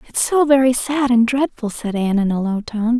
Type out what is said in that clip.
"It's so very sad and dreadful," said Anne in a low tone.